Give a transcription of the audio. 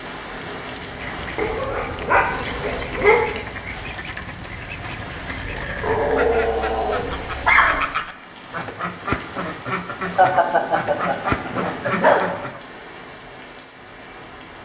(no speech)